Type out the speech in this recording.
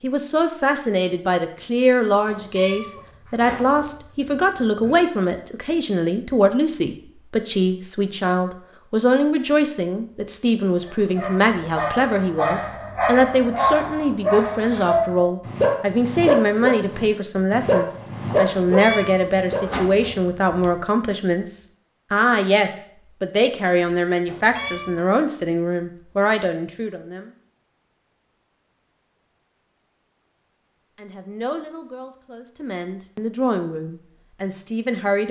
He was so fascinated by the clear, large gaze that at last he forgot to look away from it occasionally toward Lucy. But she, sweet child, was only rejoicing that Stephen was proving to Maggie how clever he was, and that they would certainly be good friends after all. I've been saving my money to pay for some lessons. I shall never get a better situation without more accomplishments. Ah, yes, but they carry on their manufactures in their own sitting room, where I don't intrude on them. And have no little girl's clothes to mend in the drawing room, and Stephen hurried